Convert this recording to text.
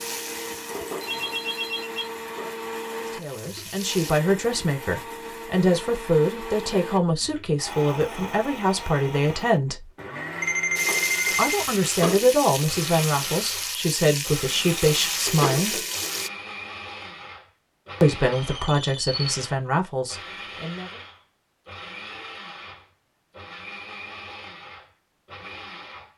tailors and she by her dressmaker. And as for food, they take home a suitcase full of it from every house party they attend. I don't understand it at all, Mrs. Van Raffles, she said with a sheepish smile. I've always been with the projects of Mrs. Van Raffles, and never...